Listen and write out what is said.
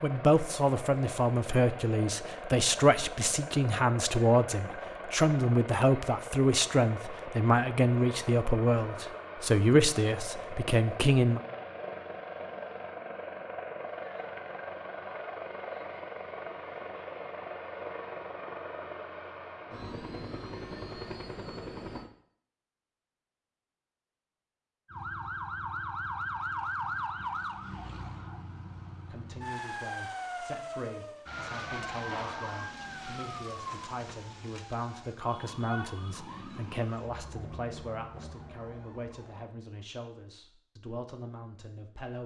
When both saw the friendly form of Hercules, they stretched beseeching hands towards him, trembling with the hope that through his strength they might again reach the upper world. So Eurystheus became king in continued his way, set free, as has been told elsewhere. Prometheus, the Titan, who was bound to the Caucasus Mountains, and came at last to the place where Atlas stood carrying the weight of the heavens on his shoulders, dwelt on the mountain of Peloponnese.